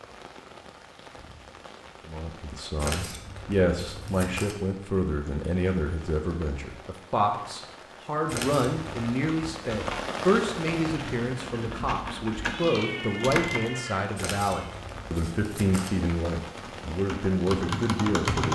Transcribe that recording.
To the side. Yes, my ship went further than any other has ever ventured. The fox, hard run and nearly spent, first made his appearance from the copse which clothed the right-hand side of the valley. More than 15 feet in length. It would have been worth a good deal for the